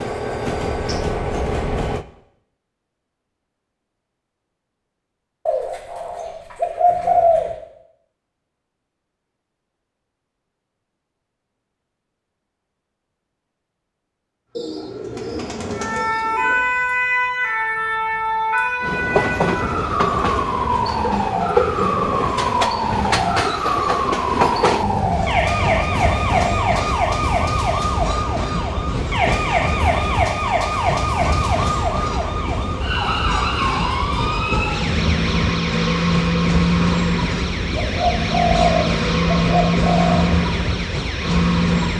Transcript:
(no speech)